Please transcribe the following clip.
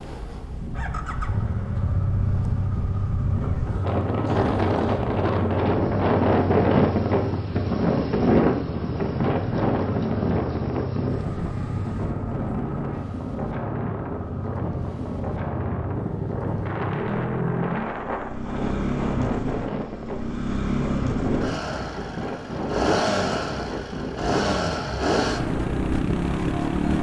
(no speech)